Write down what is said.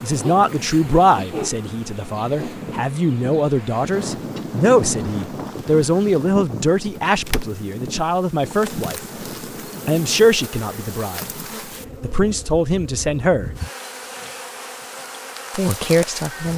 "This is not the true bride," said he to the father. "Have you no other daughters?" "No," said he. "There is only a little dirty Ashputtel here, the child of my first wife. I am sure she cannot be the bride." The prince told him to send her. Carrots talking